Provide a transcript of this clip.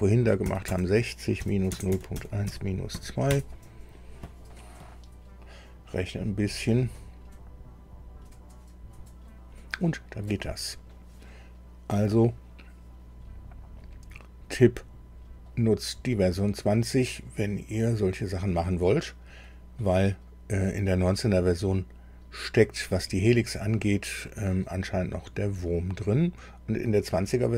vorhin da gemacht haben, 60 minus 0.1 minus 2. Rechne ein bisschen. Und da geht das. Also Tipp, nutzt die Version 20, wenn ihr solche Sachen machen wollt, weil in der 19er Version steckt, was die Helix angeht, anscheinend noch der Wurm drin. Und in der 20er Version